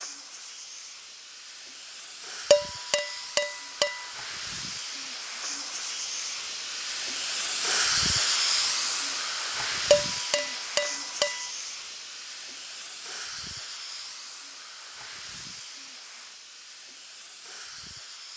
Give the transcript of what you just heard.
(no speech)